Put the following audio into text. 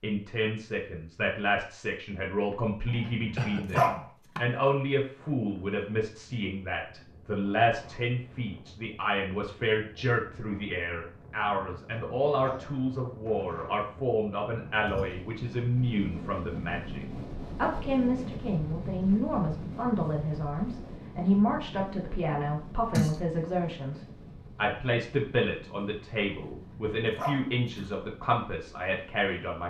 In 10 seconds, that last section had rolled completely between them, and only a fool would have missed seeing that. For the last 10 feet, the iron was fair jerked through the air. Ours and all our tools of war are formed of an alloy which is immune from the magic. Up came Mr. King with an enormous bundle in his arms, and he marched up to the piano, puffing with his exertions. I placed the billet on the table, within a few inches of the compass I had carried on my